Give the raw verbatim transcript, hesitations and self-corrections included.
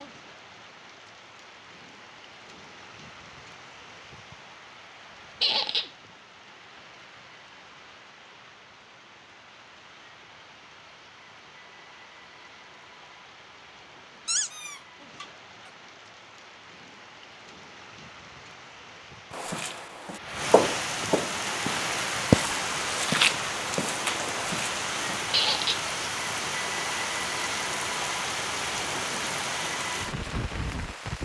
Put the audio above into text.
(no speech)